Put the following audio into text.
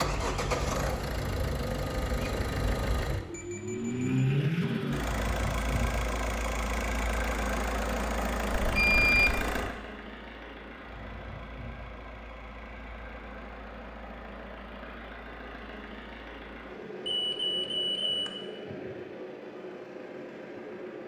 (no speech)